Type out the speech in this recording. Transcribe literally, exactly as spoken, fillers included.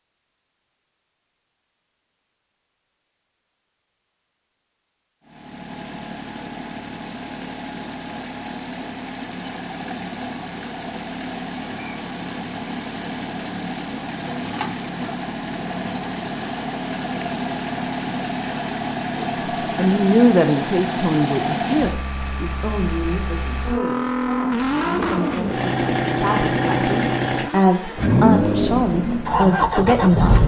And he knew that in case Tony were dismissed, his own unique as Aunt Charlotte of Forget-Me-Not.